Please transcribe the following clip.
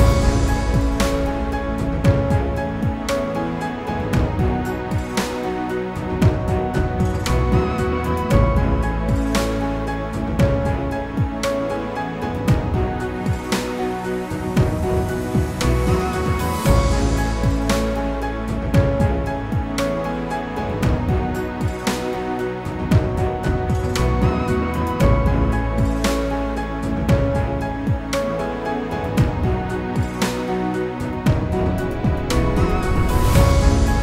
(no speech)